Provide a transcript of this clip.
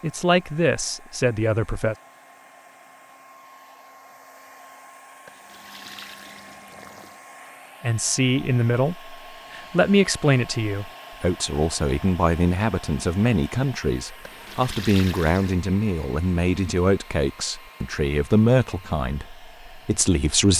"It's like this," said the other professor. "And see in the middle? Let me explain it to you. Oats are also eaten by the inhabitants of many countries, after being ground into meal and made into oat cakes, a tree of the myrtle kind. Its leaves resist